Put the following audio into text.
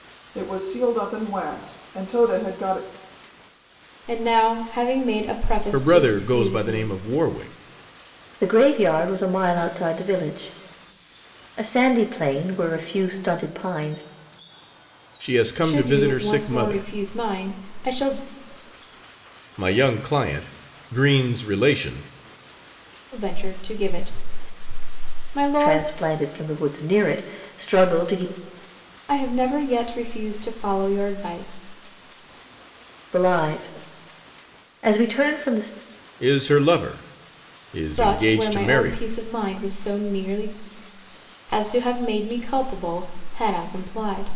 It was sealed up in wax, and Toda had got it. And now, having made a preface, her brother goes by the name of Warwick. The graveyard was a mile outside the village. A sandy plain where a few stunted pines. She has come to visit her sick mother. Refuse mine, I shall. My young client, Green's relation, venture to give it. My lord, transplanted from the woods near it, struggled to keep. I have never yet refused to follow your advice. Alive. As we turn from the is her lover, is engaged to marry. But where my own peace of mind was so nearly as to have made me culpable, had I complied.